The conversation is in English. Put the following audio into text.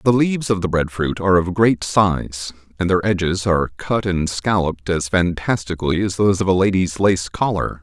The leaves of the breadfruit are of great size, and their edges are cut and scalloped as fantastically as those of a lady's lace collar.